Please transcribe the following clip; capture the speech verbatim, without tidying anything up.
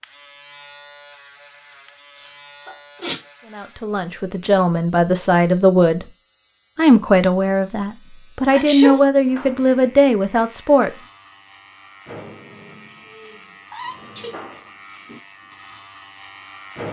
Went out to lunch with a gentleman by the side of the wood. I am quite aware of that, but I didn't know whether you could live a day without sport.